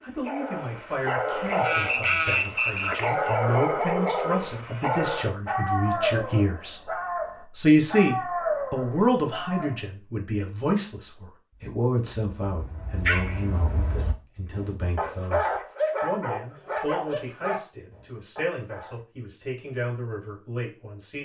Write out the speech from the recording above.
I believe you might fire a cannon inside that tiny jet, and no faintest rustle of the discharge would reach your ears. So you see, a world of hydrogen would be a voiceless world. It wore itself out, and no one came out with it until the bank closed. One man told what the ice did to a sailing vessel he was taking down the river late one season.